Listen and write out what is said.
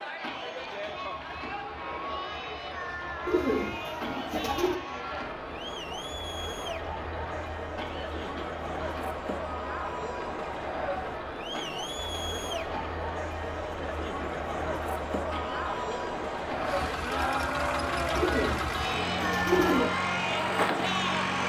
(no speech)